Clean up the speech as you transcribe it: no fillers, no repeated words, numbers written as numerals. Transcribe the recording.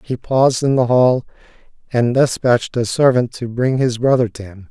He paused in the hall and dispatched a servant to bring his brother to him.